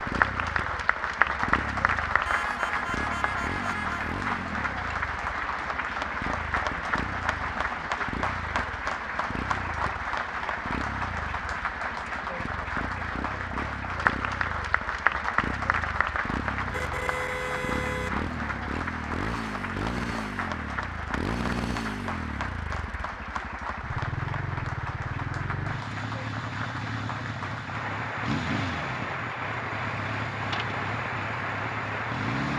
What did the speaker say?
(no speech)